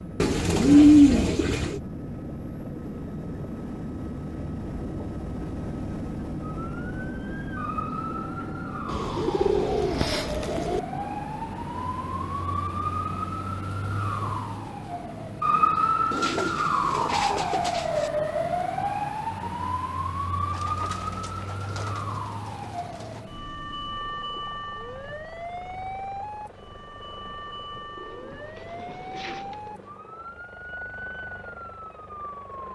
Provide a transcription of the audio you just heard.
(no speech)